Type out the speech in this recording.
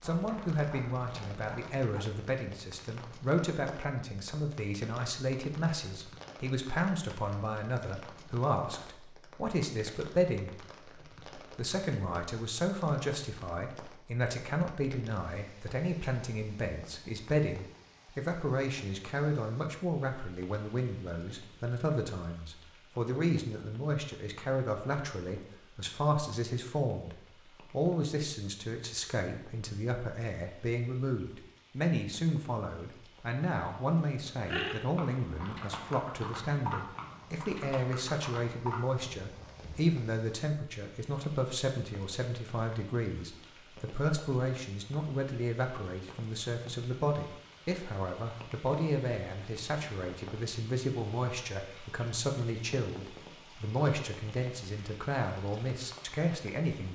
Someone who had been writing about the errors of the bedding system wrote about planting some of these in isolated masses. He was pounced upon by another, who asked, "What is this but bedding?" The second writer was so far justified in that it cannot be denied that any planting in beds is bedding. Evaporation is carried on much more rapidly when the wind blows than at other times, for the reason that the moisture is carried off laterally as fast as it is formed, all resistance to its escape into the upper air being removed. Many soon followed, and now one may say that all England has flocked to the standard. If the air is saturated with moisture, even though the temperature is not above 70 or 75 degrees, the perspiration is not readily evaporated from the surface of the body. If, however, the body of air that is saturated with this invisible moisture becomes suddenly chilled, the moisture condenses into cloud or mist. Scarcely anything